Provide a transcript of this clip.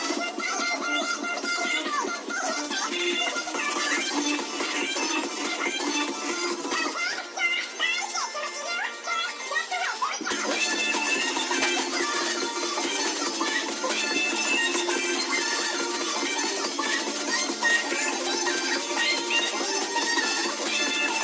(no speech)